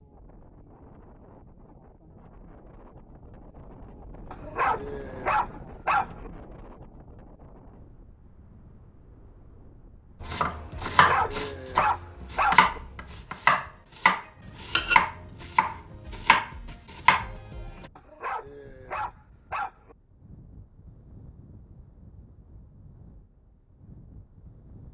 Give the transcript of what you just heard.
(no speech)